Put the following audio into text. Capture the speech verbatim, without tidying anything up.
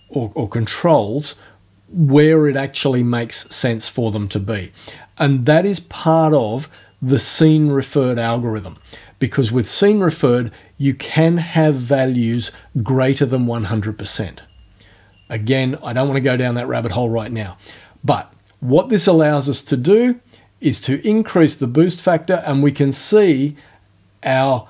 or, or controls where it actually makes sense for them to be. And that is part of the scene referred algorithm, because with scene referred, you can have values greater than one hundred percent. Again, I don't want to go down that rabbit hole right now, but what this allows us to do is to increase the boost factor, and we can see our